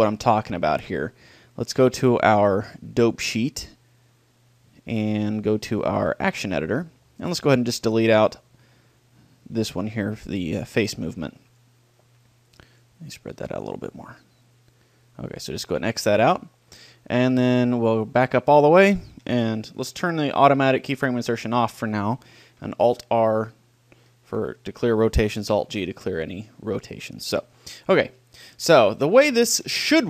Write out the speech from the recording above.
what I'm talking about here. Let's go to our dope sheet and go to our action editor. And let's go ahead and just delete out this one here, the face movement. Let me spread that out a little bit more. Okay, so just go ahead and X that out. And then we'll back up all the way. And let's turn the automatic keyframe insertion off for now. And Alt-R to clear rotations, Alt-G to clear any rotations. Okay, so the way this should